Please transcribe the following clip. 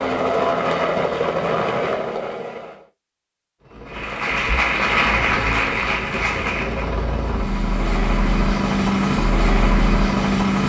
(no speech)